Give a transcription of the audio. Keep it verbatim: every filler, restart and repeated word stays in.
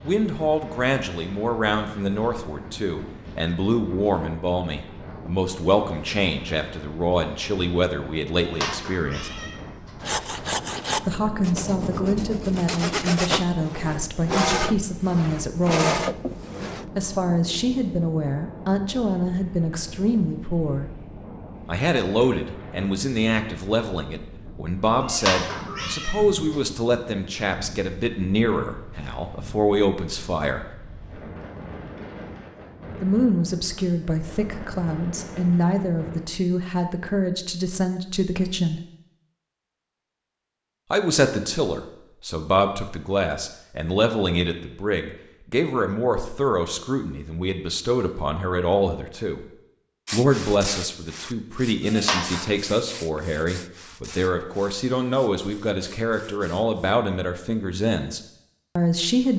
Wind hauled gradually more round from the northward, too, and blew warm and balmy, a most welcome change after the raw and chilly weather we had lately experienced. The Hawkins saw the glint of the metal and the shadow cast by each piece of money as it rolled. As far as she had been aware, Aunt Joanna had been extremely poor. I had it loaded and was in the act of leveling it when Bob said, "Suppose we was to let them chaps get a bit nearer, Hal, afore we opens fire." The moon was obscured by thick clouds, and neither of the two had the courage to descend to the kitchen. I was at the tiller, so Bob took the glass, and leveling it at the brig, gave her a more thorough scrutiny than we had bestowed upon her at all hitherto. Lord bless us for the two pretty innocents he takes us for, Harry, but there, of course, he don't know as we've got his character and all about him at our fingers' ends. As she had